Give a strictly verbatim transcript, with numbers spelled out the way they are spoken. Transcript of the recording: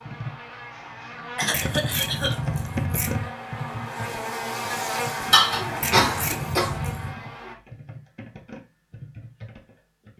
(no speech)